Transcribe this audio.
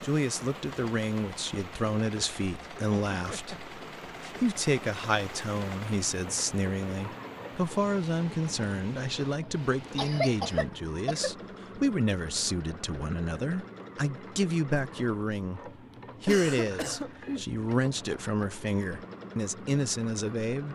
Julius looked at the ring which she had thrown at his feet and laughed. "You take a high tone," he said sneeringly. "So far as I'm concerned, I should like to break the engagement, Julius. We were never suited to one another. I give you back your ring. Here it is." She wrenched it from her finger, and as innocent as a babe,